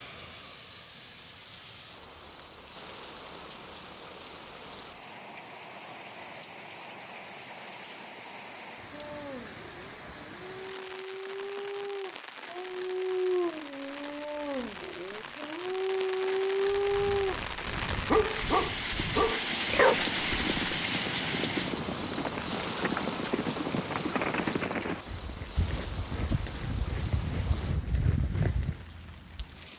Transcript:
(no speech)